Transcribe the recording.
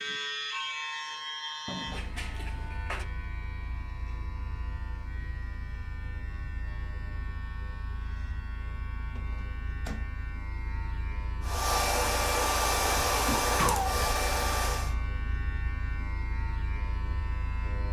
(no speech)